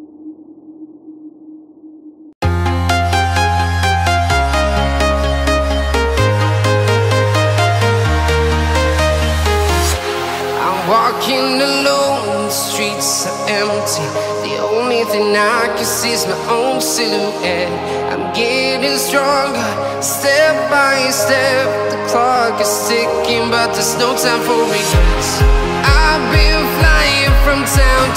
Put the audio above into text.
Walking alone, the streets are empty. The only thing I can see is my own silhouette. I'm getting stronger, step by step. The clock is ticking, but there's no time for regrets. I've been flying from town